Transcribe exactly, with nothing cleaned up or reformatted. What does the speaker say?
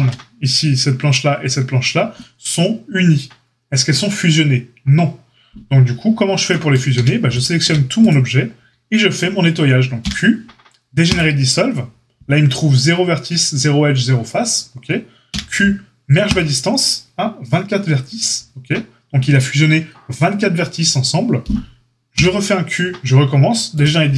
ici, cette planche-là et cette planche-là, sont unies. Est-ce qu'elles sont fusionnées? Non. Donc du coup, comment je fais pour les fusionner? bah, Je sélectionne tout mon objet et je fais mon nettoyage. Donc Q, Degenerate Dissolve. Là, il me trouve zéro vertice, zéro edge, zéro face. Okay. Q, Merge by Distance, hein, vingt-quatre vertices. Okay. Donc il a fusionné vingt-quatre vertices ensemble. Je refais un Q, je recommence. Degenerate